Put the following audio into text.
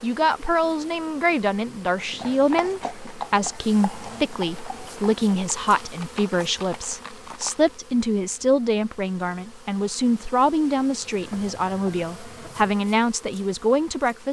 You got pearls name engraved on it, Darshieldman? Asked King thickly, licking his hot and feverish lips. Slipped into his still damp rain garment, and was soon throbbing down the street in his automobile, having announced that he was going to breakfast